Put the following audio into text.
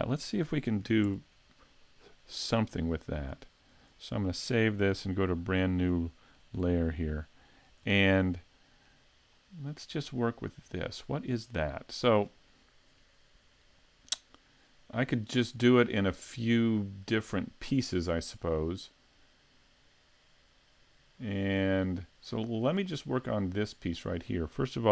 Let's see if we can do something with that. So I'm going to save this and go to brand new layer here. And let's just work with this. What is that? So I could just do it in a few different pieces, I suppose. And so let me just work on this piece right here. First of all,